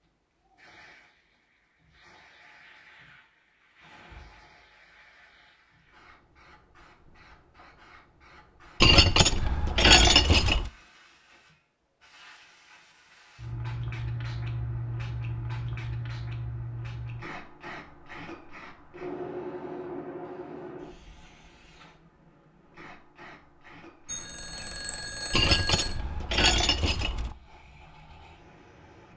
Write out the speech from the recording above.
(no speech)